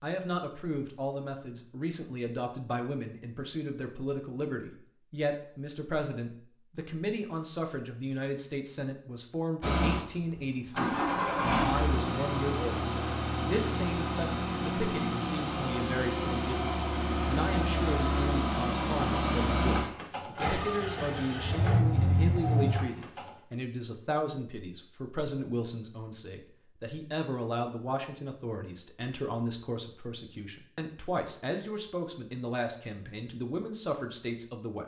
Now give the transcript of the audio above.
I have not approved all the methods recently adopted by women in pursuit of their political liberty. Yet, Mr. President, the Committee on Suffrage of the United States Senate was formed in 1883, when I was 1 year old. This same thing, the picketing, seems to me a very silly business, and I am sure it is going to cause harm instead of good. The picketers are being shamefully and illegally treated, and it is 1,000 pities, for President Wilson's own sake, that he ever allowed the Washington authorities to enter on this course of persecution. And twice, as your spokesman in the last campaign to the women's suffrage states of the West,